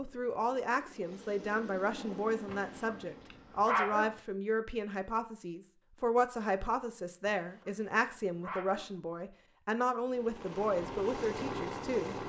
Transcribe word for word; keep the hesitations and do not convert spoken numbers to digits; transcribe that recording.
through all the axioms laid down by Russian boys on that subject, all derived from European hypotheses. For what's a hypothesis there is an axiom with the Russian boy, and not only with the boys, but with their teachers too.